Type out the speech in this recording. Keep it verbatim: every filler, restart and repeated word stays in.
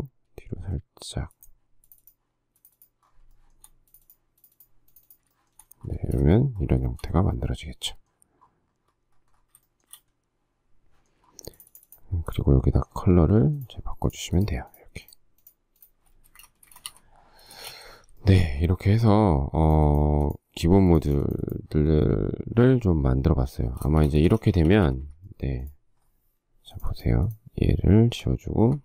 뒤로 살짝 네, 이러면 이런 형태가 만들어지겠죠. 그리고 여기다 컬러를 이제 바꿔주시면 돼요. 이렇게. 네, 이렇게 해서 어, 기본 모듈들을 좀 만들어 봤어요. 아마 이제 이렇게 되면 네, 자 보세요. 얘를 지워주고